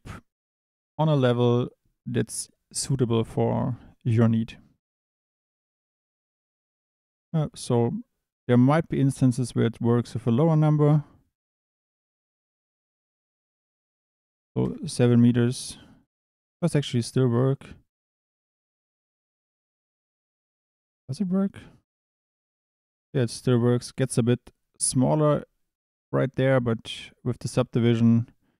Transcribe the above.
on a level that's suitable for your need. So there might be instances where it works with a lower number. So 7 meters does actually still work. Does it work? Yeah, it still works. Gets a bit smaller right there, but with the subdivision,